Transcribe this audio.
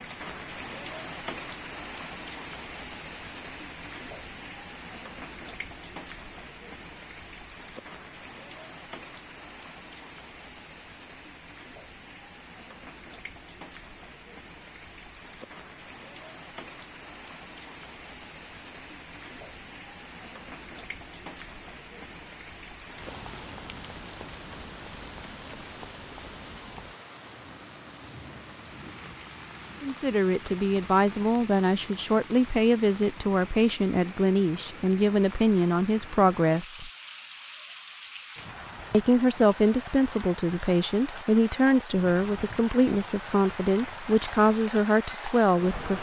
Consider it to be advisable that I should shortly pay a visit to our patient at Gleneesh and give an opinion on his progress. Making herself indispensable to the patient, when he turns to her with a completeness of confidence which causes her heart to swell with